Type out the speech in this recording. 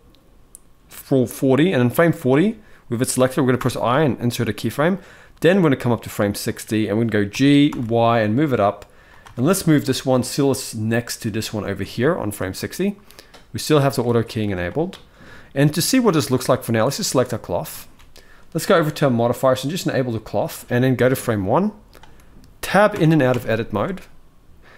for 40, and in frame 40, with it selected, we're going to press I and insert a keyframe. Then we're going to come up to frame 60, and we're going to go G, Y, and move it up. And let's move this one still next to this one over here on frame 60. We still have the auto keying enabled. And to see what this looks like for now, let's just select our cloth. Let's go over to our modifiers and just enable the cloth, and then go to frame 1. Tab in and out of edit mode.